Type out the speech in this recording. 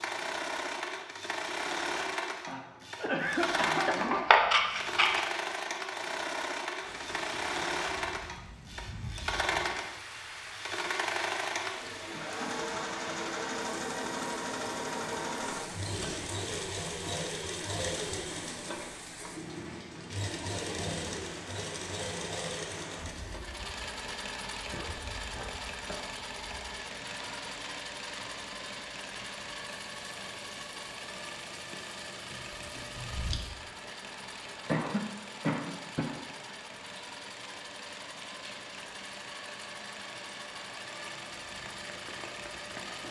(no speech)